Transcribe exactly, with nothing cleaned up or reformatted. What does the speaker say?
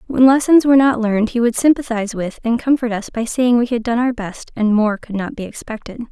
When lessons were not learned, he would sympathize with and comfort us by saying we had done our best and more could not be expected.